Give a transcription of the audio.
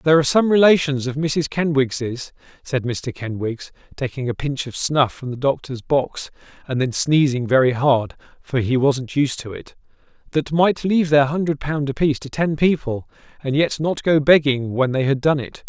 "There are some relations of Mrs. Kenwigs's," said Mr. Kenwigs, taking a pinch of snuff from the doctor's box, and then sneezing very hard, for he wasn't used to it, "that might leave their £100 apiece to 10 people, and yet not go begging when they had done it.